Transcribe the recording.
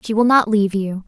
He will not leave you.